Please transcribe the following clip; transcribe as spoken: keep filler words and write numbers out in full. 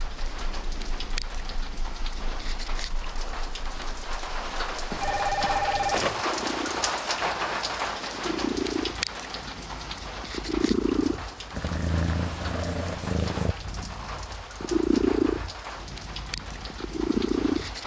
(no speech)